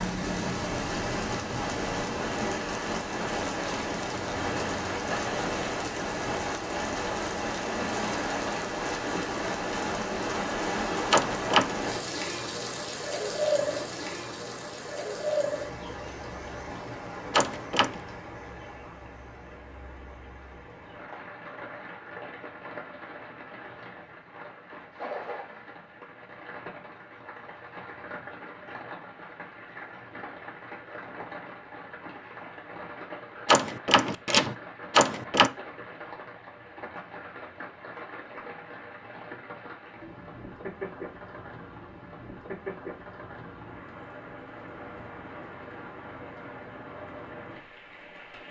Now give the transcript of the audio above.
(no speech)